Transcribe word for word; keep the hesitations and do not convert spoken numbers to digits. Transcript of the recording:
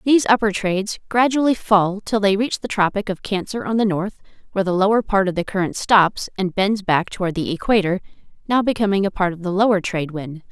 These upper trades gradually fall till they reach the Tropic of Cancer on the north, where the lower part of the current stops and bends back toward the equator, now becoming a part of the lower trade wind.